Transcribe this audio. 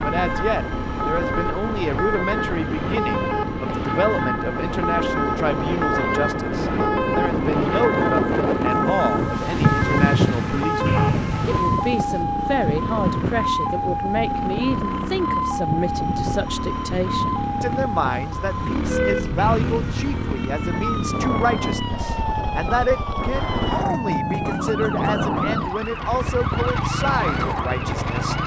But as yet, there has been only a rudimentary beginning of the development of international tribunals of justice, and there has been no development at all of any international police power. It would be some very hard pressure that would make me even think of submitting to such dictation. It's in their minds that peace is valuable chiefly as a means to righteousness, and that it can only be considered as an end when it also coincides with righteousness,